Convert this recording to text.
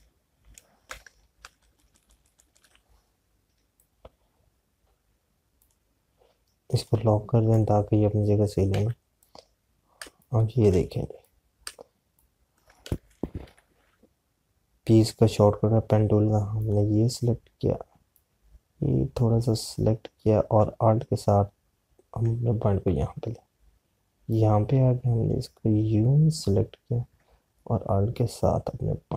इसको लॉक कर दें ताकि ये अपनी जगह सही लेना। अब ये देखेंगे पीस का शॉर्टकट है पेन टूल का, हमने ये सिलेक्ट किया, ये थोड़ा सा सिलेक्ट किया और आल्ट के साथ हमने पॉइंट को यहाँ पे लिया, यहाँ पे आके हमने इसको यूं सिलेक्ट किया और आल्ट के साथ अपने